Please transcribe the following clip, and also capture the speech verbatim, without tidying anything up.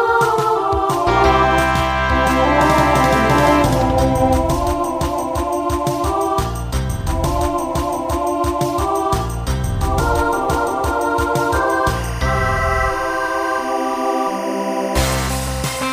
(no speech)